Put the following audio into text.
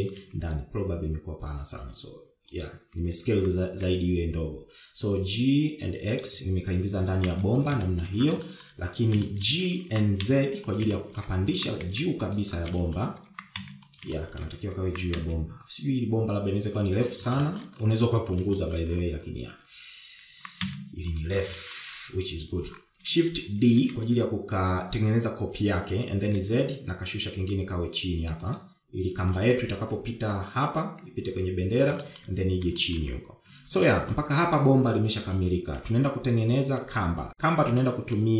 ndani, probably imekuwa pana sana. So yeah, nimescale zaidi iwe ndogo. So G and X nimekaingiza ndani ya bomba namna hiyo, lakini G and Z kwa ajili ya kukapandisha juu kabisa ya bomba. Yeah, kanatakiwa kawe juu ya bomba. Sijui hili bomba labda inaweza kuwa ni refu sana, unaweza kupunguza by the way, lakini yeah, ili ni refu, which is good. Shift D kwa ajili ya kutengeneza copy yake, and then Z na kashusha kingine kawe chini hapa, ili kamba yetu itakapopita hapa ipite kwenye bendera and then ije chini huko. So yeah, mpaka hapa bomba limeshakamilika. Tunaenda kutengeneza kamba. Kamba tunaenda kutumia